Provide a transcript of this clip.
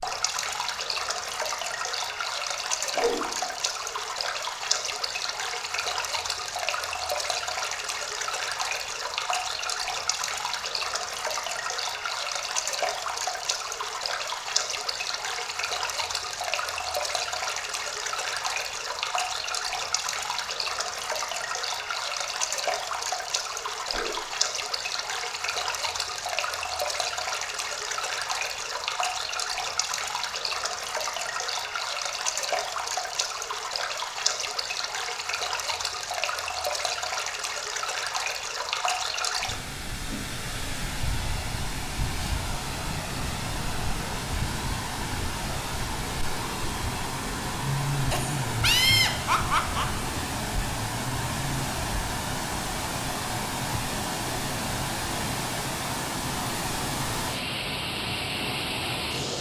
(no speech)